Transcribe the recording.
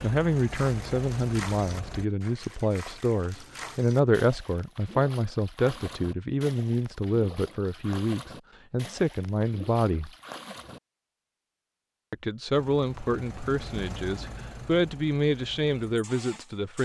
Now, having returned 700 miles to get a new supply of stores and another escort, I find myself destitute of even the means to live but for a few weeks, and sick in mind and body. Several important personages who had to be made ashamed of their visits to the